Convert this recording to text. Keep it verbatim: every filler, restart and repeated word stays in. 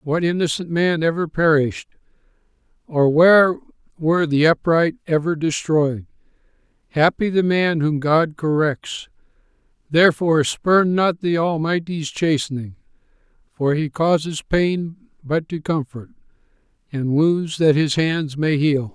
what innocent man ever perished? Or where were the upright ever destroyed? Happy the man whom God corrects. Therefore spurn not the Almighty's chastening, for he causes pain but to comfort, and wounds that his hands may heal.